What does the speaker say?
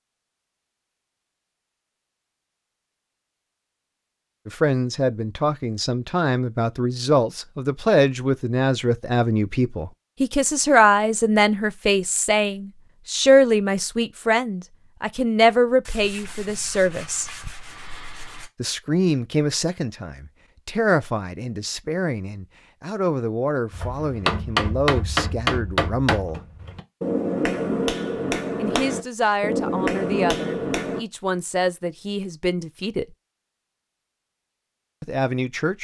The friends had been talking some time about the results of the pledge with the Nazareth Avenue people. He kisses her eyes and then her face, saying, "Surely, my sweet friend, I can never repay you for this service." The scream came a second time, terrified and despairing, and out over the water following it came a low, scattered rumble. In his desire to honor the other, each one says that he has been defeated. Avenue Church